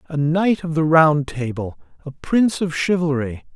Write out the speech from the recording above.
a knight of the Round Table, a prince of chivalry.